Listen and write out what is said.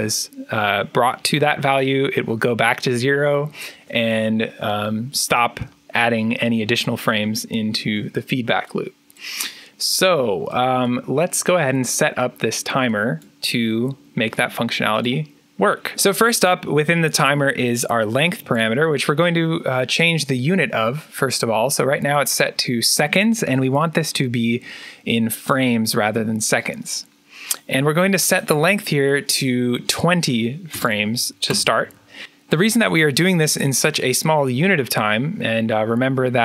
brought to that value, it will go back to 0 and stop adding any additional frames into the feedback loop. So let's go ahead and set up this timer to make that functionality work. So first up within the timer is our length parameter, which we're going to change the unit of first of all. So right now it's set to seconds, and we want this to be in frames rather than seconds. And we're going to set the length here to 20 frames to start. The reason that we are doing this in such a small unit of time, and remember that